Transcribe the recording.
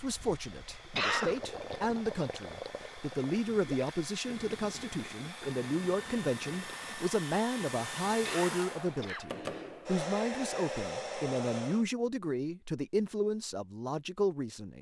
was fortunate for the state and the country that the leader of the opposition to the Constitution in the New York Convention was a man of a high order of ability, whose mind was open in an unusual degree to the influence of logical reasoning.